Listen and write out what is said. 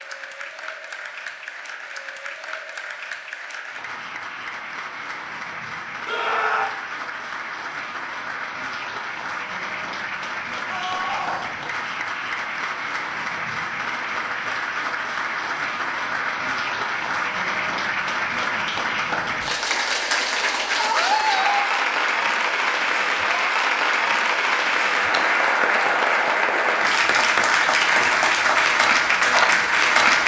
(no speech)